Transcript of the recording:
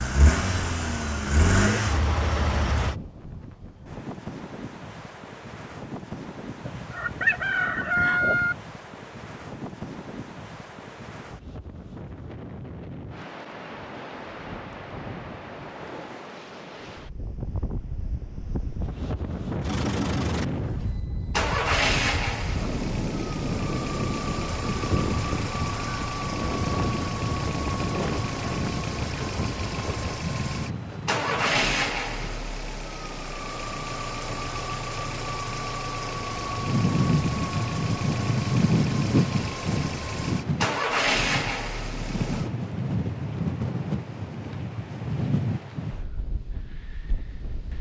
(no speech)